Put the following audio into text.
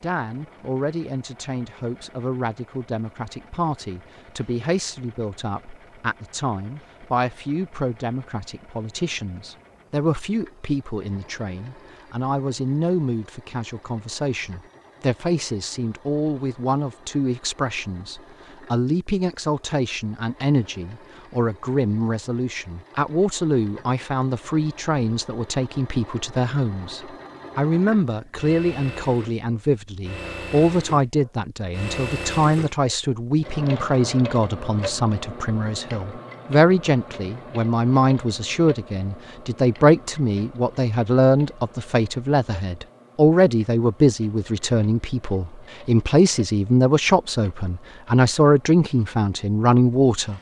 Dan already entertained hopes of a radical Democratic Party to be hastily built up, at the time, by a few pro-democratic politicians. There were few people in the train, and I was in no mood for casual conversation. Their faces seemed all with one of two expressions: a leaping exultation and energy, or a grim resolution. At Waterloo, I found the free trains that were taking people to their homes. I remember clearly and coldly and vividly all that I did that day until the time that I stood weeping and praising God upon the summit of Primrose Hill. Very gently, when my mind was assured again, did they break to me what they had learned of the fate of Leatherhead. Already they were busy with returning people. In places even there were shops open, and I saw a drinking fountain running water.